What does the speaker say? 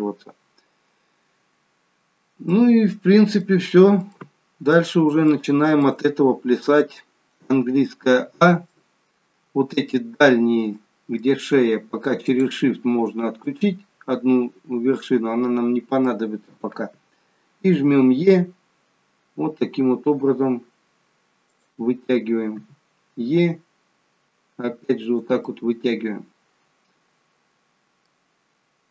Ну и в принципе все. Дальше уже начинаем от этого плясать английское А. Вот эти дальние, где шея, пока через Shift можно отключить одну вершину, она нам не понадобится пока. И жмем Е. Вот таким вот образом вытягиваем Е. Опять же вот так вот вытягиваем.